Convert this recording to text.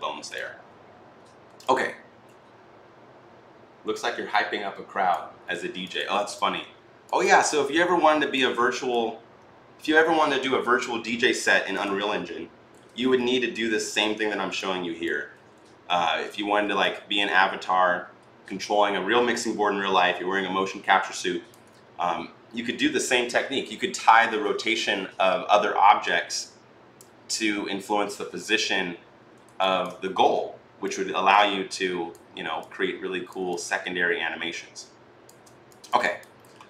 bones there. Okay. Looks like you're hyping up a crowd as a DJ. Oh, that's funny. Oh yeah, so if you ever wanted to be a virtual, if you ever wanted to do a virtual DJ set in Unreal Engine, you would need to do the same thing that I'm showing you here. If you wanted to like be an avatar controlling a real mixing board in real life, you're wearing a motion capture suit, you could do the same technique. You could tie the rotation of other objects to influence the position of the goal, which would allow you to, you know, create really cool secondary animations. Okay,